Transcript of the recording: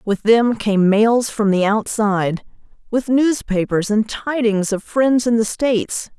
With them came mails from the outside, with newspapers and tidings of friends in the States